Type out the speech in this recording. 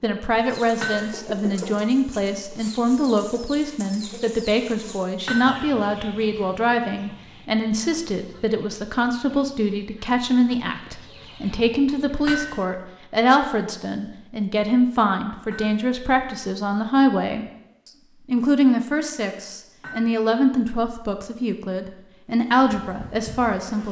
Then a private residence of an adjoining place informed the local policeman that the baker's boy should not be allowed to read while driving, and insisted that it was the constable's duty to catch him in the act and take him to the police court at Alfredston and get him fined for dangerous practices on the highway. Including the first 6 and the 11th and 12th books of Euclid, and algebra as far as simple